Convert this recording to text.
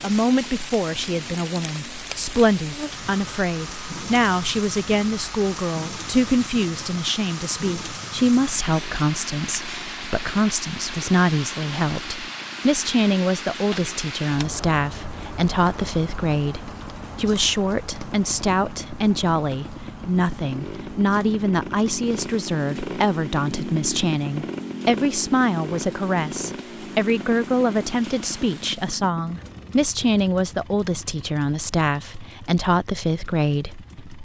A moment before she had been a woman, splendid, unafraid. Now she was again the schoolgirl, too confused and ashamed to speak. She must help Constance, but Constance was not easily helped. Miss Channing was the oldest teacher on the staff, and taught the 5th grade. She was short and stout and jolly. Nothing, not even the iciest reserve, ever daunted Miss Channing. Every smile was a caress, every gurgle of attempted speech a song. Miss Channing was the oldest teacher on the staff, and taught the 5th grade.